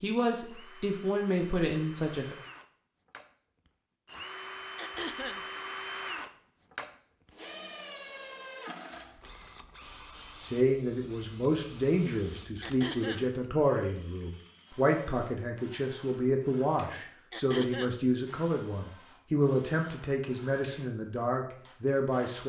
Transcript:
He was, if one may put it in such a... saying that it was most dangerous to sleep with a jettatore in room. White pocket handkerchiefs will be at the wash, so that he must use a colored one. He will attempt to take his medicine in the dark, thereby